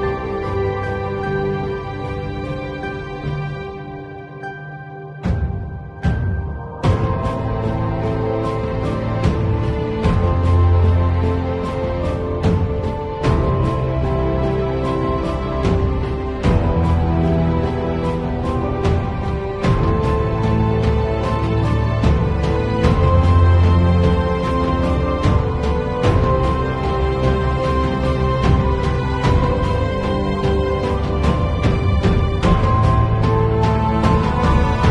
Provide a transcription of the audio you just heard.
(no speech)